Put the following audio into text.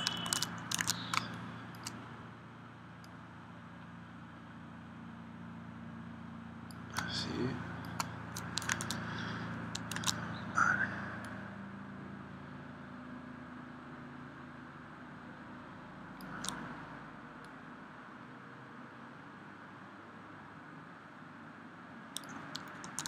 Así. Vale.